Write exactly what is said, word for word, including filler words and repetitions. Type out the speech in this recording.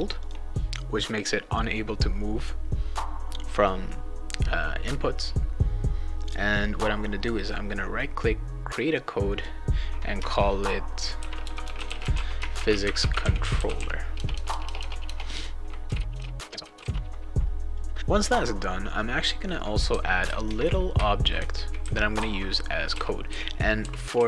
which makes it unable to move from uh, inputs. And what I'm going to do is I'm going to right click, create a code, and call it physics controller. Once that's done, I'm actually going to also add a little object that I'm going to use as code. And for